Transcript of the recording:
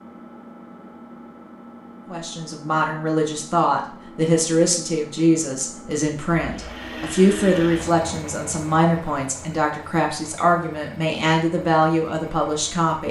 Questions of modern religious thought, the historicity of Jesus, is in print. A few further reflections on some minor points in Dr. Crapsey's argument may add to the value of the published copy.